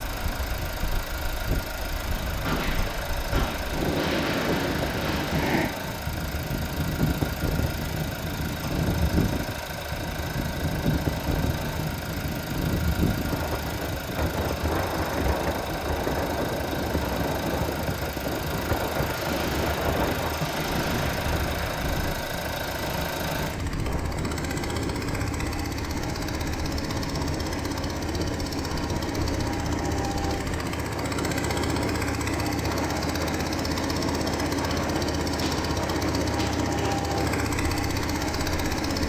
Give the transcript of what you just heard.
(no speech)